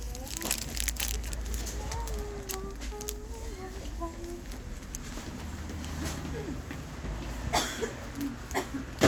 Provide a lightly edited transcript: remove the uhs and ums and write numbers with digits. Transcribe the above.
(no speech)